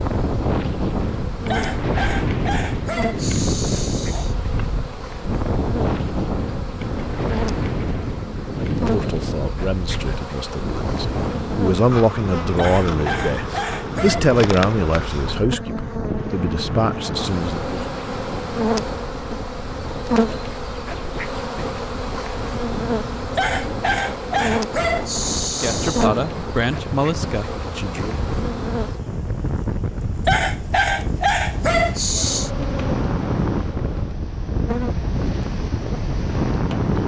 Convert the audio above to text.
Thought ran straight across the lines. He was unlocking a drawer in his desk. This telegram he left with his housekeeper to be dispatched as soon as it was. Gastropoda, branch mollusca. She drew.